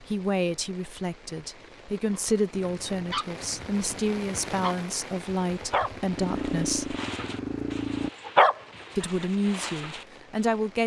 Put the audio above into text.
He weighed, he reflected. He considered the alternatives, the mysterious balance of light and darkness. It would amuse you, and I will get